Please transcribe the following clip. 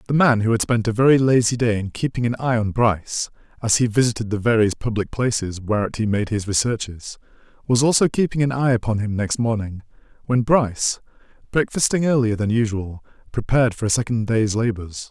The man, who had spent a very lazy day in keeping an eye on Bryce, as he visited the various public places whereat he made his researches, was also keeping an eye upon him next morning, when Bryce, breakfasting earlier than usual, prepared for a second day's labours.